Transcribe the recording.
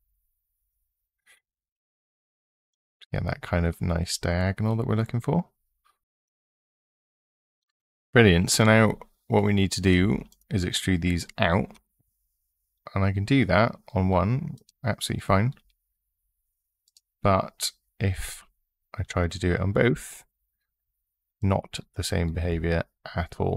to get that kind of nice diagonal that we're looking for. Brilliant. So now what we need to do is extrude these out, and I can do that on one absolutely fine. But if I try to do it on both, not the same behavior at all.